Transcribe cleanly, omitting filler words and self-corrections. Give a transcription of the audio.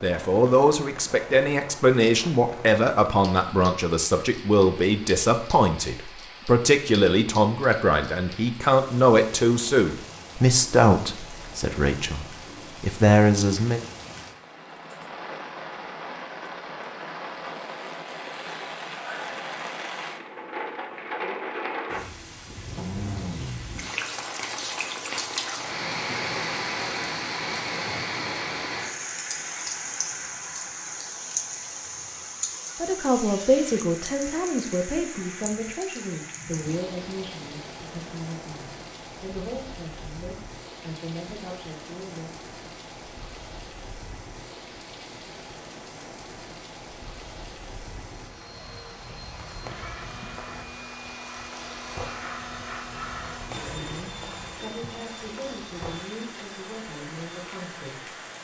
Therefore, those who expect any explanation whatever upon that branch of the subject will be disappointed. Particularly Tom Gradgrind, and he can't know it too soon. Miss Stout, said Rachel, if there is as many... But a couple of days ago 10 talents were paid thee from the treasury. The real definition is a Catholic man, and the whole church lives as the method thou shalt deal with. That it has begun to the news of the weather among the country.